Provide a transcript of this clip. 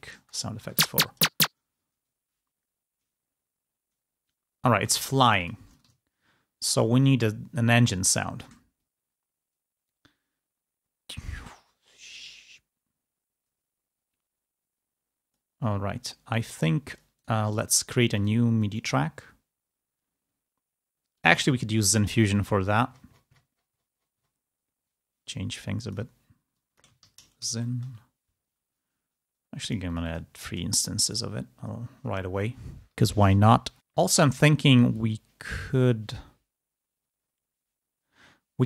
sound effects for. All right, it's flying. So we need an engine sound. All right, I think let's create a new MIDI track. Actually, we could use ZenFusion for that. Change things a bit. Zen. Actually, I'm going to add 3 instances of it right away, because why not? Also, I'm thinking we could